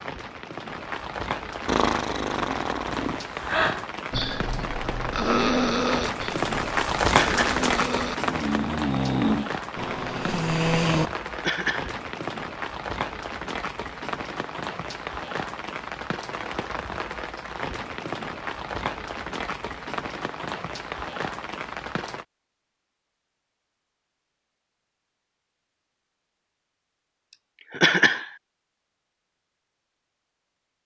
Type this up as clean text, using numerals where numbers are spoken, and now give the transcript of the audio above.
(no speech)